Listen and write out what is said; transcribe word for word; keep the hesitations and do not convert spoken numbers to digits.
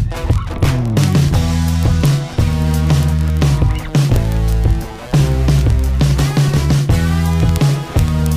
(no speech)